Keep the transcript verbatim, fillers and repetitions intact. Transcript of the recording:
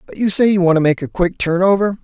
But you say you want to make a quick turnover?